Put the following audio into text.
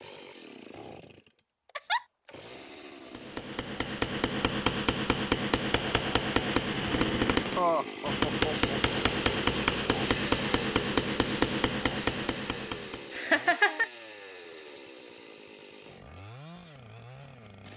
(no speech)